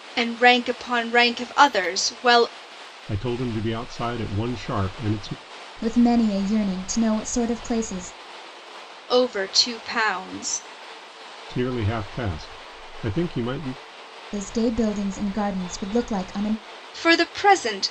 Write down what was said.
And rank upon rank of others, well... I told him to be outside at 1 sharp, and it's... With many a yearning to know what sort of places. Over 2 pounds. It's nearly 1/2 I think he might be... Those gay buildings and gardens would look like on a... For the present,